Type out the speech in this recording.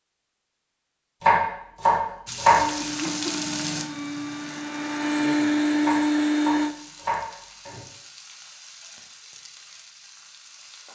(no speech)